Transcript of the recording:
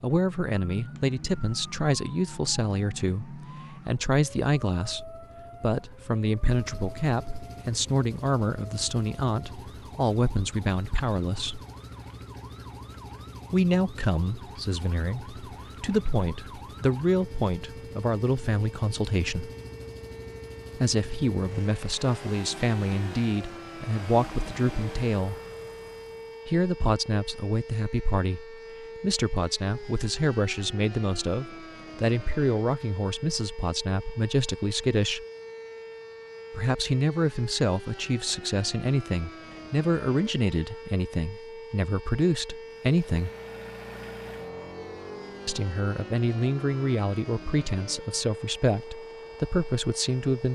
Aware of her enemy, Lady Tippins tries a youthful sally or two, and tries the eyeglass, but from the impenetrable cap and snorting armor of the stony aunt, all weapons rebound powerless. "We now come," says Veneering, "to the point, the real point of our little family consultation." As if he were of the Mephistopheles family indeed, and had walked with the drooping tail. Here the Podsnaps await the happy party. Mr. Podsnap, with his hairbrushes made the most of, that imperial rocking horse Mrs. Podsnap, majestically skittish. Perhaps he never of himself achieved success in anything, never originated anything, never produced anything, her of any lingering reality or pretense of self-respect. The purpose would seem to have been